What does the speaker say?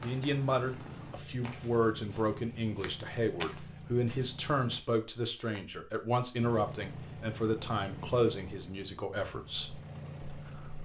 The Indian muttered a few words in broken English to Heyward, who in his turn spoke to the stranger, at once interrupting, and for the time closing his musical efforts.